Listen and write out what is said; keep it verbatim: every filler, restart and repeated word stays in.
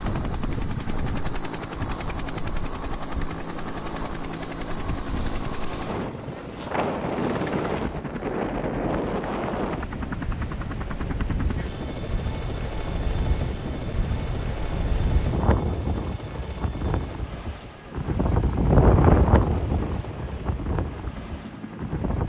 (no speech)